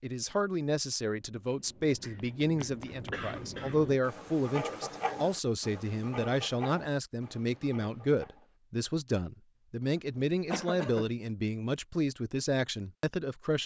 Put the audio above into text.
it is hardly necessary to devote space to the beginnings of the enterprise, although they are full of interest. Also say to him that I shall not ask them to make the amount good." This was done. The bank admitting its liability and being much pleased with this action, method of crushing